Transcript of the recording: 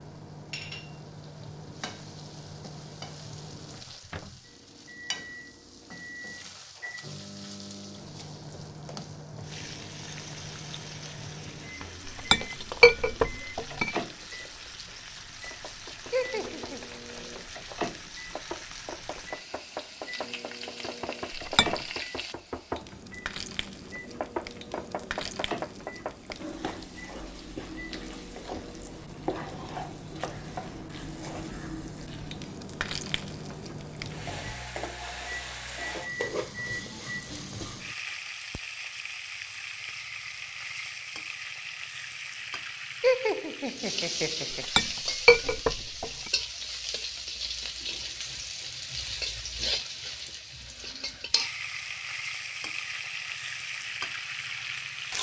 (no speech)